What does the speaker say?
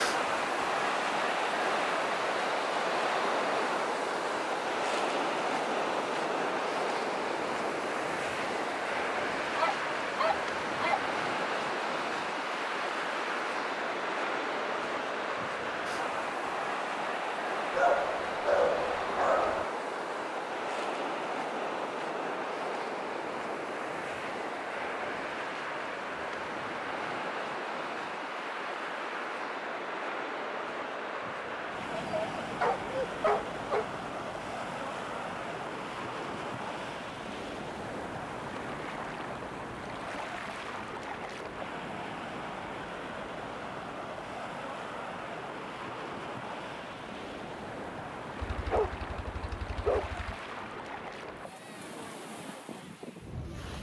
(no speech)